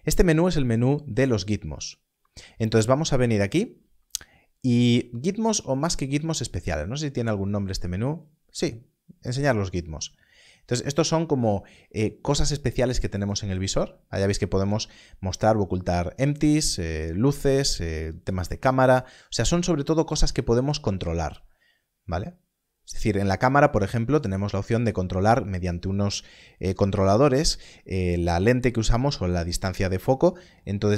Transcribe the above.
Este menú es el menú de los Gitmos. Entonces vamos a venir aquí y Gitmos o más que Gitmos especiales. No sé si tiene algún nombre este menú. Sí, enseñar los Gitmos. Entonces estos son como cosas especiales que tenemos en el visor. Allá veis que podemos mostrar o ocultar empties, luces, temas de cámara. O sea, son sobre todo cosas que podemos controlar, ¿vale? Es decir, en la cámara, por ejemplo, tenemos la opción de controlar mediante unos controladores la lente que usamos o la distancia de foco. Entonces